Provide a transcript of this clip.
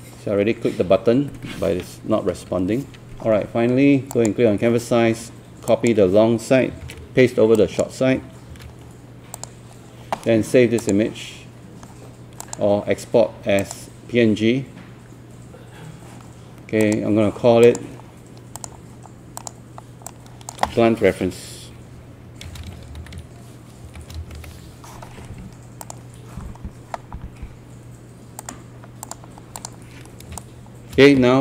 So I already clicked the button, but it's not responding. Alright, finally go and click on canvas size, copy the long side, paste over the short side, then save this image or export as PNG. Okay, I'm going to call it plant reference. Okay, now